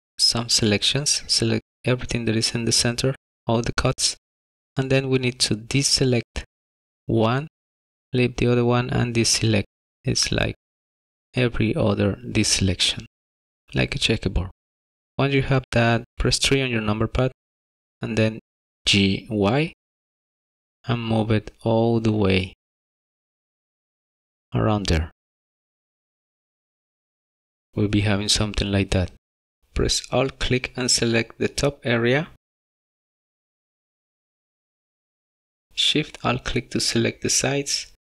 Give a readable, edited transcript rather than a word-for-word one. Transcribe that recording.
some selections. Select everything that is in the center, all the cuts, and then we need to deselect one, leave the other one, and deselect. It's like every other deselection, like a checkerboard. Once you have that, press 3 on your number pad and then GY and move it all the way around there. We'll be having something like that. Press Alt click and select the top area. Shift Alt click to select the sides